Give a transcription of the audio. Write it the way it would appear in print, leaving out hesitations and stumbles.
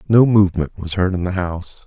No movement was heard in the house.